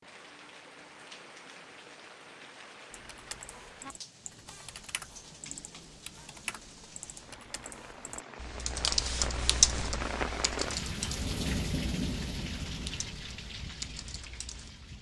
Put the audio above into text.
(no speech)